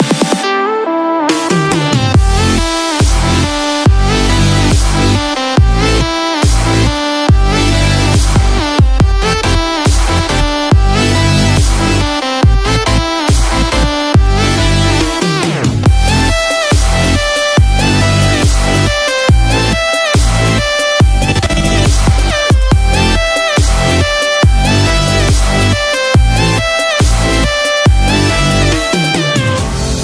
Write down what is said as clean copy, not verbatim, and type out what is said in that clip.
(no speech)